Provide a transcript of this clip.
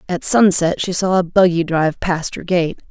At sunset, she saw a buggy drive past her gate.